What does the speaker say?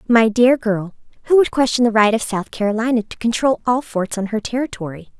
My dear girl, who would question the right of South Carolina to control all forts on her territory?